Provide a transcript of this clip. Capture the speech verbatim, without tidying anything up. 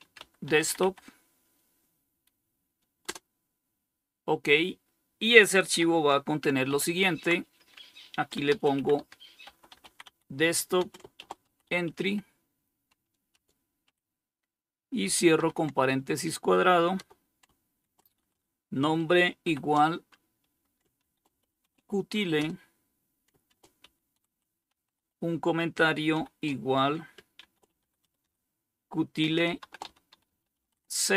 desktop. Ok, y ese archivo va a contener lo siguiente. Aquí le pongo desktop entry y cierro con paréntesis cuadrado, nombre igual utile, un comentario igual utile